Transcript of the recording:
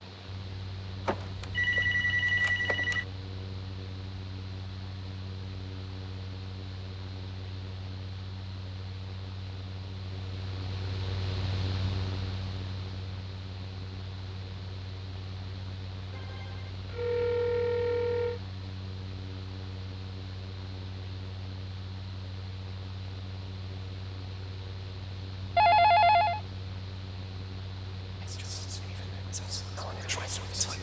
Schweiz